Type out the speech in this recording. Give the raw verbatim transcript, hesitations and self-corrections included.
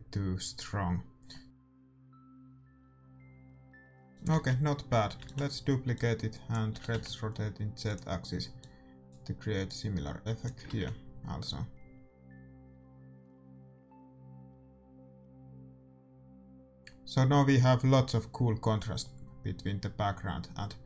too strong. Okay, not bad. Let's duplicate it and let's rotate in Z-axis to create similar effect here also. So now we have lots of cool contrast between the background and